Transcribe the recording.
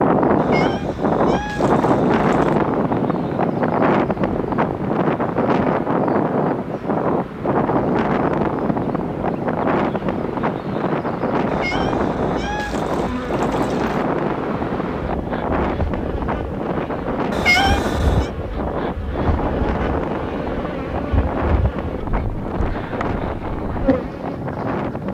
(no speech)